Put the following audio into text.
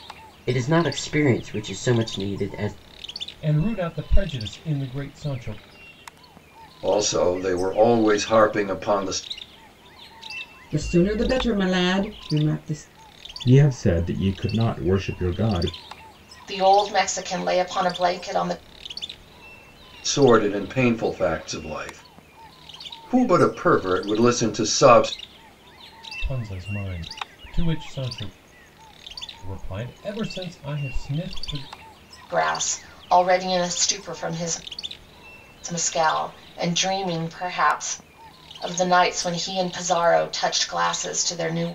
It is not experience which is so much needed as... And root out the prejudice in the great Sancho. Also, they were always harping upon the... The sooner the better, my lad, remarked this. Ye have said that ye could not worship your God. The old Mexican lay upon a blanket on the... Sordid and painful facts of life. Who but a pervert would listen to sobs... Panza's mind, to which Sancho replied, ever since I have sniffed the grass, already in a stupor from his mescal, and dreaming, perhaps, of the nights when he and Pizarro touched glasses to their new